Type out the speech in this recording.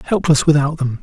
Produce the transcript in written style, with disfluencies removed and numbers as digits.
helpless without them.